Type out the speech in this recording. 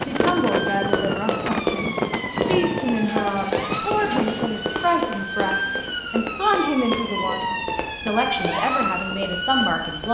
She tumbled down to the Rock-Scorpion, seized him in her arms, tore him from his frightened breath, and flung him into the water, recollection of ever having made a thumb mark in blood.